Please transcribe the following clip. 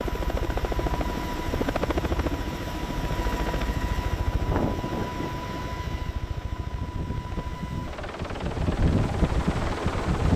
(no speech)